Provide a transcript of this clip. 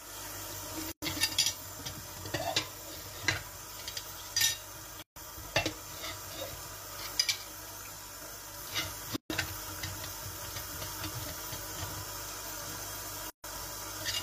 (no speech)